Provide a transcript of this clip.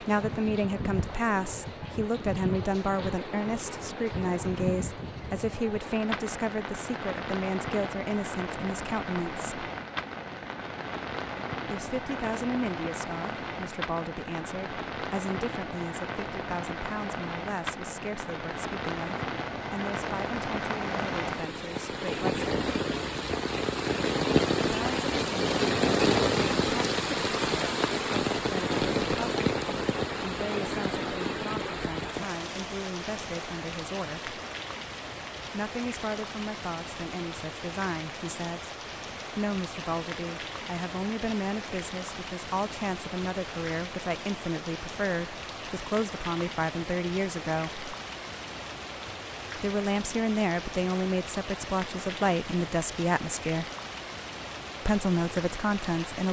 Now that the meeting had come to pass, he looked at Henry Dunbar with an earnest, scrutinizing gaze, as if he would fain have discovered the secret of the man's guilt or innocence in his countenance. "There's 50,000 in India stock," Mr. Balderby answered, as indifferently as if £50,000 more or less was scarcely worth speaking of, "and there's 25 in railway debentures, Great Western." The balance of his income was divided into half of which was there, half was credit or deposited, and various sums had been withdrawn from time to time and duly invested under his order. "Nothing is farther from my thoughts than any such design," he said. "No, Mr. Balderby, I have only been a man of business because all chance of another career, which I infinitely preferred, was closed upon me 35 years ago." There were lamps here and there, but they only made separate splotches of light in the dusky atmosphere. Pencil notes of its contents in a